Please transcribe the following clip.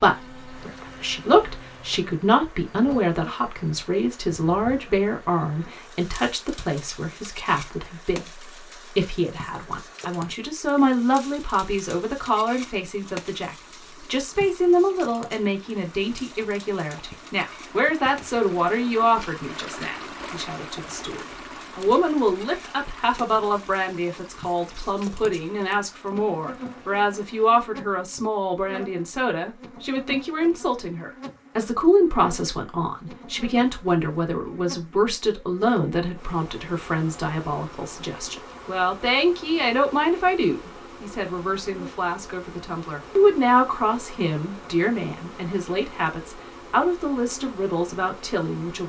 but wherever she looked, she could not be unaware that Hopkins raised his large bare arm and touched the place where his cap would have been, if he had had one. I want you to sew my lovely poppies over the collar and facings of the jacket, just spacing them a little and making a dainty irregularity. Now, where's that soda water you offered me just now? He shouted to the steward. A woman will lick up half a bottle of brandy if it's called plum pudding and ask for more, whereas if you offered her a small brandy and soda, she would think you were insulting her. As the cooling process went on, she began to wonder whether it was worsted alone that had prompted her friend's diabolical suggestion. Well, thank ye, I don't mind if I do, he said, reversing the flask over the tumbler. He would now cross him, dear man, and his late habits out of the list of riddles about Tilly which